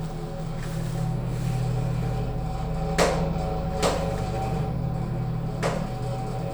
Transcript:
(no speech)